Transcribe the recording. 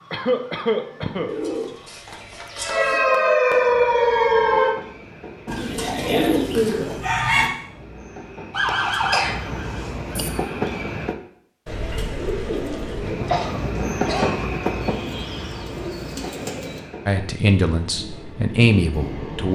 Quiet to indolence and amiable